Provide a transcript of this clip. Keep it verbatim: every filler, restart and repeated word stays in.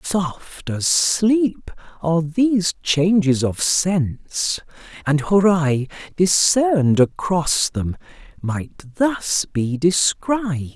Soft as sleep are these changes of sense, and Horai, discerned across them, might thus be described.